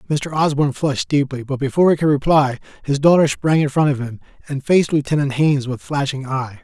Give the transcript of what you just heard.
Mr. Osborne flushed deeply, but before he could reply, his daughter sprang in front of him and faced Lieutenant Haynes with flashing eye.